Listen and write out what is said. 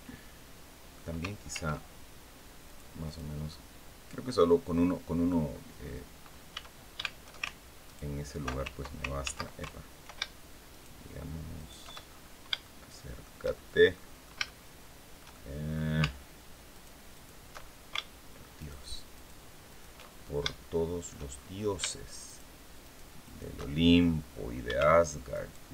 También quizá más o menos, creo que solo con uno en ese lugar pues me basta. Digamos, acércate. Dios, por todos los dioses del Olimpo y de Asgard